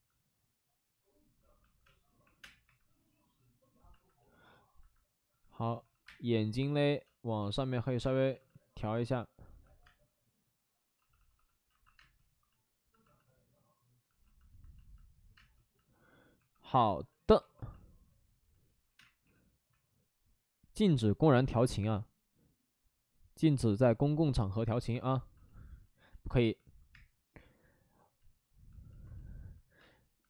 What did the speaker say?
好，眼睛嘞往上面可以稍微调一下。好的，禁止公然调情啊！禁止在公共场合调情啊！不可以。